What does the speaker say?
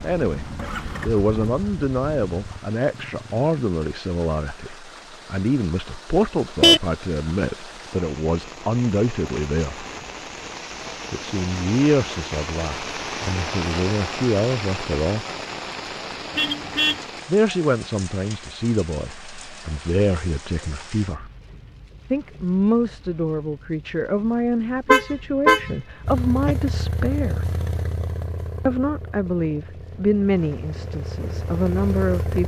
Anyway, there was an undeniable and extraordinary similarity, and even Mr. Portlethorpe had to admit that it was undoubtedly there. It seemed years since I'd laughed, and it was only a few hours after all. There she went sometimes to see the boy, and there he had taken a fever. Think, most adorable creature, of my unhappy situation, of my despair. Have not, I believe, been many instances of a number of people